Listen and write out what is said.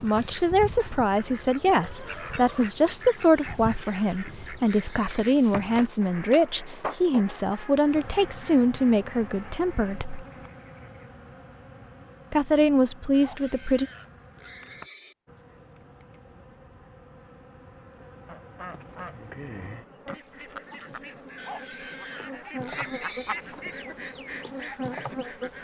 Much to their surprise he said yes, that was just the sort of wife for him, and if Catherine were handsome and rich, he himself would undertake soon to make her good-tempered. Catherine was pleased with the pretty